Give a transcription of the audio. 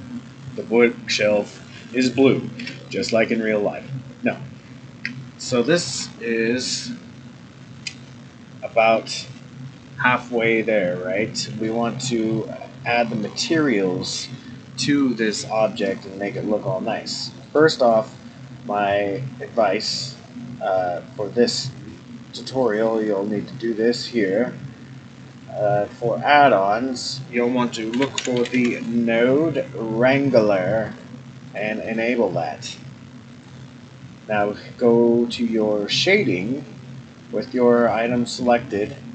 The bookshelf is blue, just like in real life. No. So this is about halfway there, right? We want to add the materials to this object and make it look all nice. First off, my advice for this tutorial, you'll need to do this here. For add-ons, you'll want to look for the Node Wrangler and enable that. Now go to your shading with your item selected